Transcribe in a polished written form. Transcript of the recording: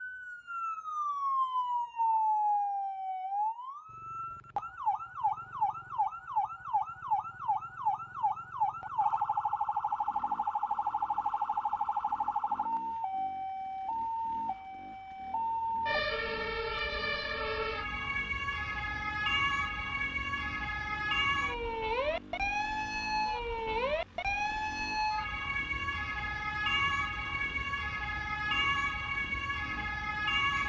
(no speech)